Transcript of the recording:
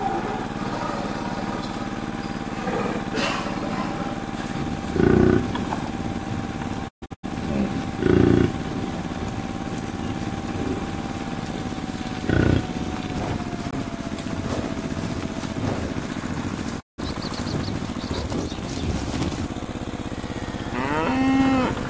(no speech)